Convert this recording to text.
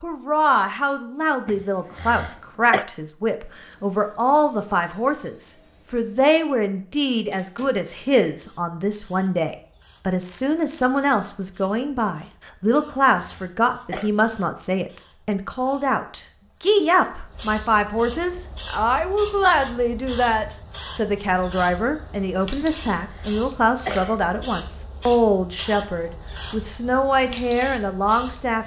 Hurrah! How loudly Little Klaus cracked his whip over all the 5 horses, for they were indeed as good as his on this one day. But as soon as someone else was going by, Little Klaus forgot that he must not say it, and called out: 'Gee up, my 5 horses!' 'I will gladly do that,' said the cattle driver, and he opened the sack, and Little Klaus struggled out at once. Old Shepherd, with snow white hair and a long staff